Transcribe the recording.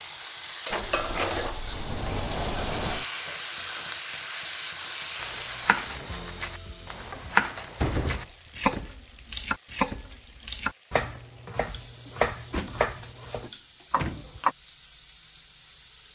(no speech)